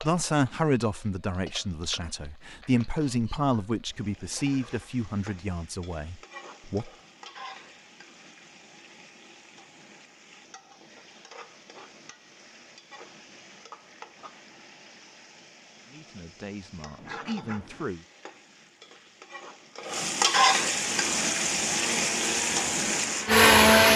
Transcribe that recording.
Thus I hurried off in the direction of the chateau, the imposing pile of which could be perceived a few hundred yards away. What? In a day's march, even through.